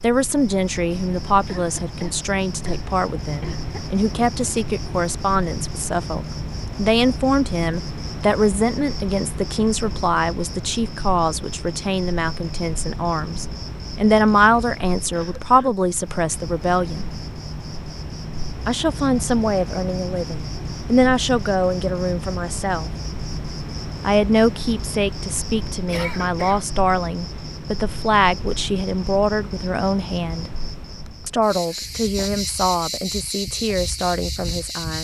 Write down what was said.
There were some gentry whom the populace had constrained to take part with them, and who kept a secret correspondence with Suffolk. They informed him that resentment against the king's reply was the chief cause which retained the malcontents in arms, and that a milder answer would probably suppress the rebellion. "I shall find some way of earning a living, and then I shall go and get a room for myself. I had no keepsake to speak to me of my lost darling, but the flag which she had embroidered with her own hand. Startled to hear him sob and to see tears starting from his eyes.